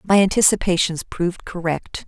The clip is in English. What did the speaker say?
My anticipations proved correct.